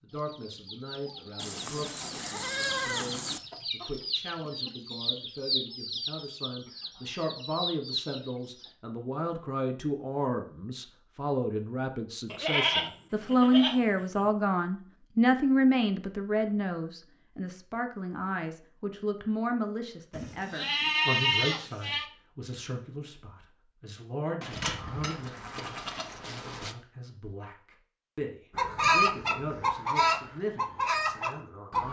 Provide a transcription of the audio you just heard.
the darkness of the night, the rattle of hoofs, the clanking of spurs, the quick challenge of the guard, the failure to give the countersign, the sharp volley of the sentinels, and the wild cry "to arms" followed in rapid succession. The flowing hair was all gone. Nothing remained but the red nose and the sparkling eyes, which looked more malicious than ever. On his right side was a circular spot, as large as a crown of lead, and about as black. Biddy, awake at the others, and looked significantly at Sam and Aunt Martha.